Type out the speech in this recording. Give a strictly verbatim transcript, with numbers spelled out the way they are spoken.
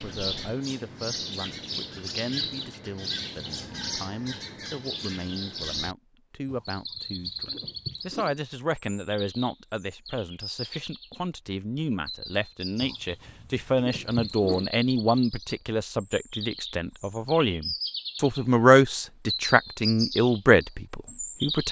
Reserve only the first runt, which was again to be distilled seven times, so what remains will amount to about two drachms. Besides, it is reckoned that there is not at this present a sufficient quantity of new matter left in nature to furnish and adorn any one particular subject to the extent of a volume. Sort of morose, detracting, ill-bred people, who pretend